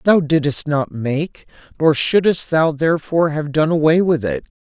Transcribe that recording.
thou didst not make, nor shouldest thou therefore have done away with it.